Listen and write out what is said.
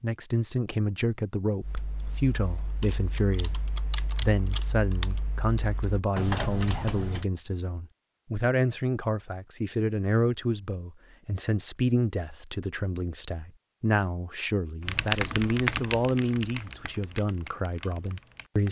Next instant came a jerk at the rope, futile, if infuriated. Then, suddenly, contact with a body falling heavily against his own. Without answering Carfax, he fitted an arrow to his bow and sent speeding death to the trembling stag. "Now, surely, that is the meanest of all the mean deeds which you have done," cried Robin. His